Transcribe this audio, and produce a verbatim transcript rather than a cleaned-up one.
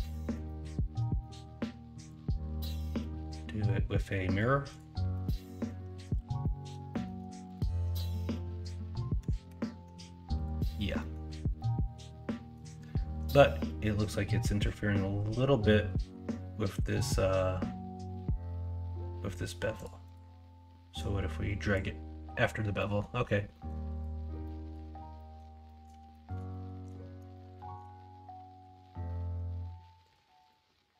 Do it with a mirror. Yeah. But it looks like it's interfering a little bit with this uh, with this bevel. So what if we drag it after the bevel? Okay.